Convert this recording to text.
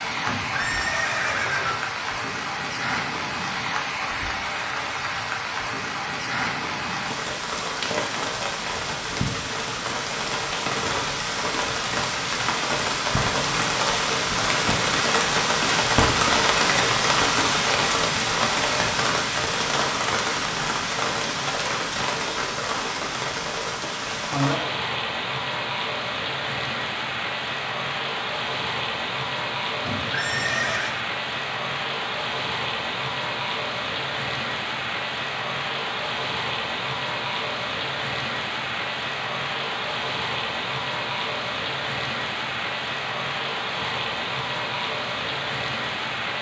(no speech)